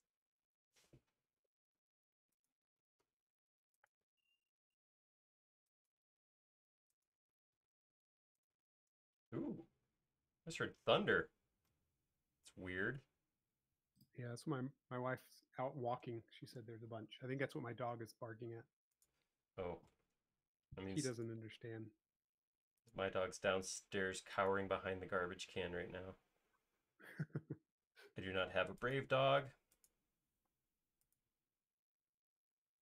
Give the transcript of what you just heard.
Ooh, I just heard thunder. It's weird. Yeah, that's my wife's out walking. She said there's a bunch. I think that's what my dog is barking at. Oh, I mean, he doesn't understand. My dog's downstairs cowering behind the garbage can right now. I do not have a brave dog.